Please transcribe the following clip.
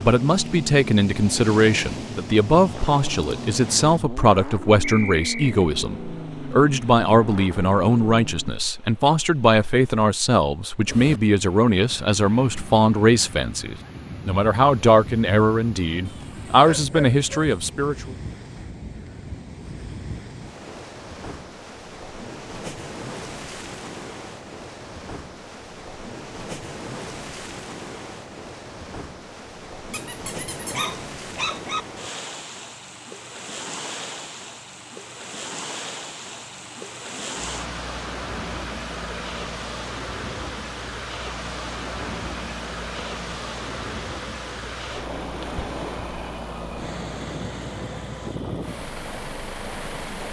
But it must be taken into consideration that the above postulate is itself a product of Western race egoism, urged by our belief in our own righteousness and fostered by a faith in ourselves which may be as erroneous as our most fond race fancies. No matter how dark in error indeed, ours has been a history of spiritual...